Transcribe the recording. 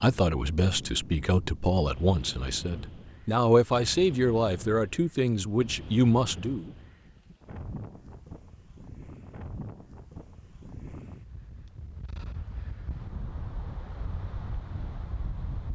I thought it was best to speak out to Paul at once, and I said, "Now, if I save your life, there are 2 things which you must do."